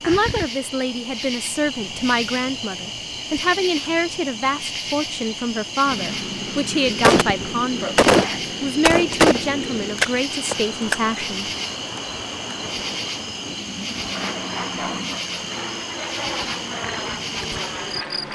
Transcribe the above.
The mother of this lady had been a servant to my grandmother, and having inherited a vast fortune from her father, which he had got by pawnbroking, was married to a gentleman of great estate and fashion.